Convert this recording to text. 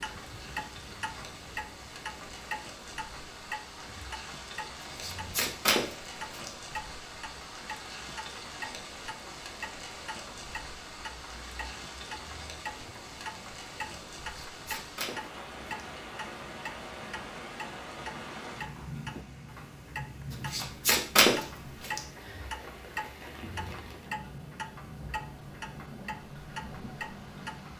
(no speech)